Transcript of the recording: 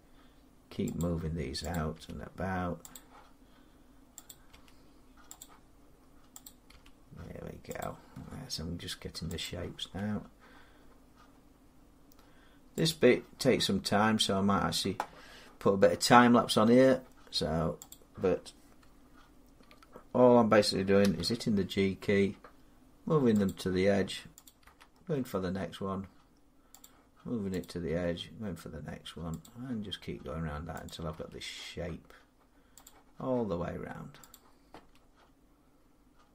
keep moving these out and about. There we go. So I'm just getting the shapes now. This bit takes some time, so I might actually put a bit of time lapse on here. So, but all I'm basically doing is hitting the G key, moving them to the edge, going for the next one, moving it to the edge, going for the next one, and just keep going around that until I've got this shape all the way around.